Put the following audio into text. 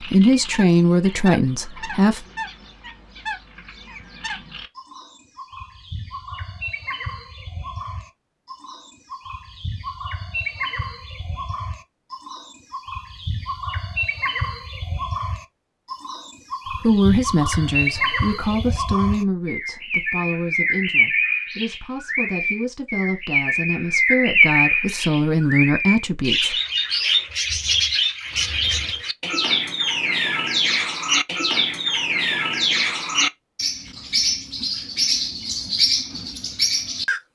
In his train were the Tritons, half who were his messengers. Recall the stormy Maruts, the followers of Indra. It is possible that he was developed as an atmospheric god with solar and lunar attributes.